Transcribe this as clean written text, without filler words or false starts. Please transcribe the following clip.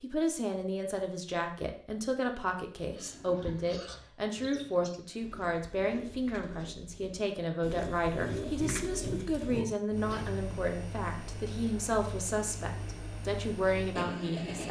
He put his hand in the inside of his jacket and took out a pocket case, opened it, and drew forth the 2 cards bearing the finger impressions he had taken of Odette Rider. He dismissed with good reason the not unimportant fact that he himself was suspect. "Don't you worry about me," he said.